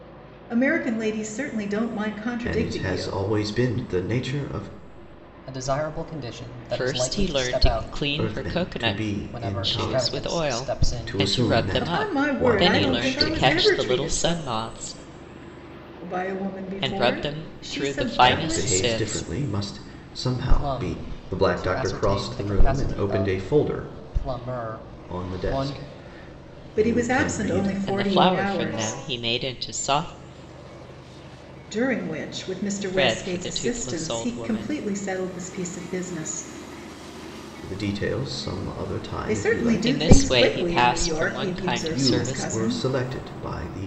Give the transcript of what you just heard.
American ladies certainly don't mind contradicting you. And has always been the nature of a desirable condition. First he learned to clean for coconut shells with oil and to rub them up. Then he learned to catch the little sun moths and rub them through the finest sieves. Differently must somehow be. The Black Doctor crossed the room and opened a folder on the desk. But he was absent only 48 hours. And the flour from them he made into soft, during which, with Mr. Westgate's assistance, he completely settled this piece of business. The details, some other time. They certainly do. In this way, he passed from one kind of service were selected by the